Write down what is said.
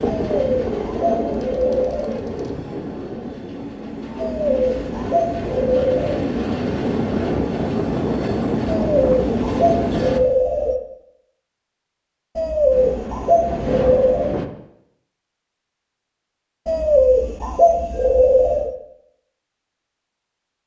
(no speech)